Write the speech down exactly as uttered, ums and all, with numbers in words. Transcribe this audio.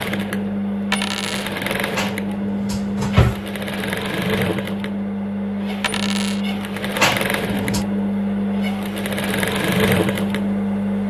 (no speech)